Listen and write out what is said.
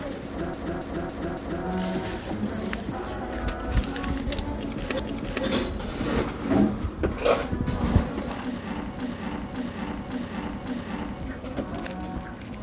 (no speech)